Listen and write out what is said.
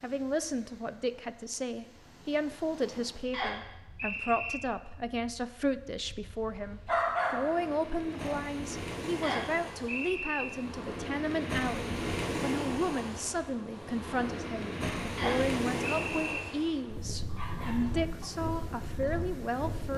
Having listened to what Dick had to say, he unfolded his paper and propped it up against a fruit dish before him. Throwing open the blinds, he was about to leap out into the tenement alley when a woman suddenly confronted him. The flooring went up with ease, and Dick saw a fairly well-furnished